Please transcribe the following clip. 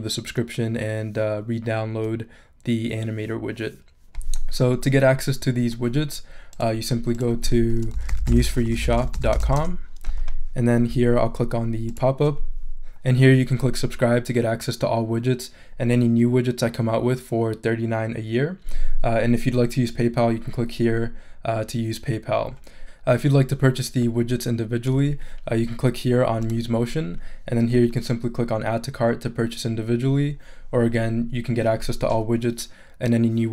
the subscription and re-download the animator widget. So to get access to these widgets, you simply go to museforyoushop.com, and then here I'll click on the pop-up, and here you can click subscribe to get access to all widgets and any new widgets I come out with for $39 a year. And if you'd like to use PayPal, you can click here to use PayPal. If you'd like to purchase the widgets individually, you can click here on Muse Motion, and then here you can simply click on Add to Cart to purchase individually, or again, you can get access to all widgets and any new